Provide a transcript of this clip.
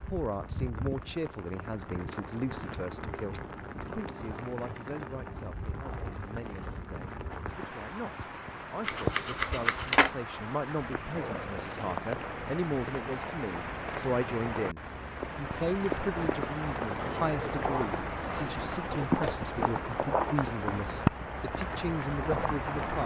Poor Art seemed more cheerful than he has been since Lucy first took ill. Thinks he is more like his own bright self than he has been for many another day. But why not? I thought that this style of conversation might not be pleasant to Mrs. Harker, any more than it was to me, so I joined in. You claim the privilege of reasoning in the highest degree, since you seek to impress us with your complete reasonableness. The teachings and the records of the past